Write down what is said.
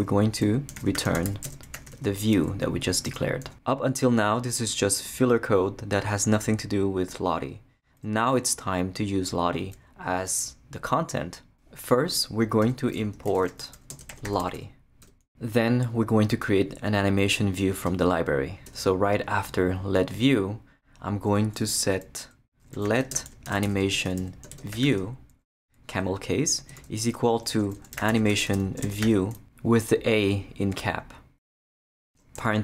we're going to return the view that we just declared. Up until now, this is just filler code that has nothing to do with Lottie. Now it's time to use Lottie as the content. First, we're going to import Lottie. Then we're going to create an animation view from the library. So right after let view, I'm going to set let animation view camel case is equal to animation view with the A in cap.